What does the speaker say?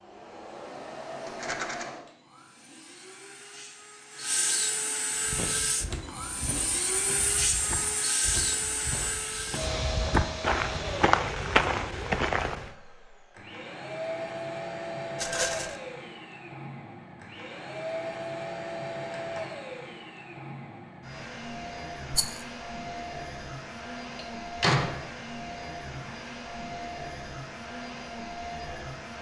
(no speech)